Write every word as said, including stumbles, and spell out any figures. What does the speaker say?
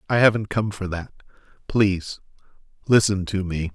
I haven't come for that. Please, listen to me.